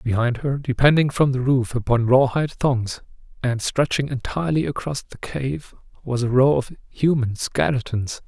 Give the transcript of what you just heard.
Behind her, depending from the roof upon rawhide thongs, and stretching entirely across the cave, was a row of human skeletons.